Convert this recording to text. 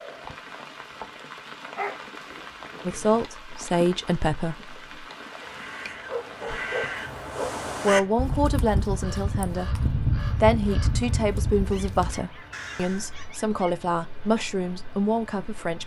with salt, sage and pepper. Boil 1 quart of lentils until tender. Then heat 2 tablespoonfuls of butter, onions, some cauliflower, mushrooms and 1 cup of French